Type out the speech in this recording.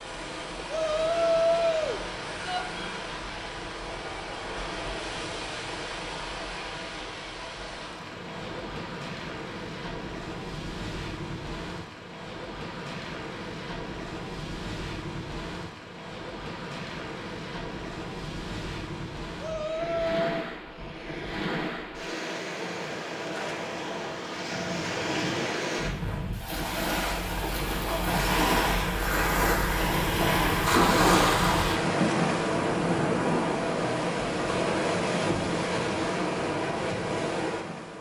(no speech)